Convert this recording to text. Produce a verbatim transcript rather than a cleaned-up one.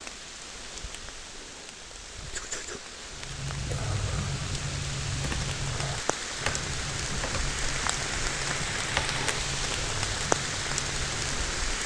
(no speech)